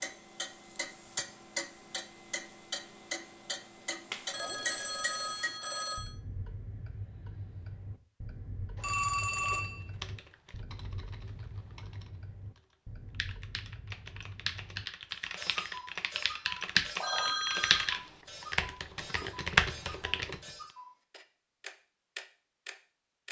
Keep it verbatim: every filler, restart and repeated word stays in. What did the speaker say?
(no speech)